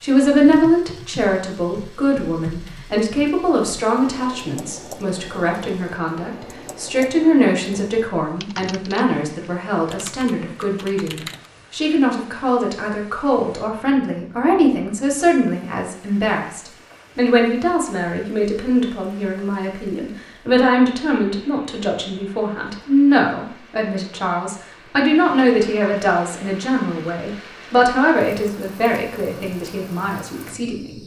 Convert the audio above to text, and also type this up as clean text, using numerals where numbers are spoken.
She was a benevolent, charitable, good woman, and capable of strong attachments, most correct in her conduct, strict in her notions of decorum, and with manners that were held a standard of good breeding. She could not have called it either cold or friendly, or anything so certainly as embarrassed. And when he does marry, you may depend upon hearing my opinion, but I am determined not to judge him beforehand. No, admitted Charles, I do not know that he ever does in a general way, but however it is a very clear thing that he admires you exceedingly.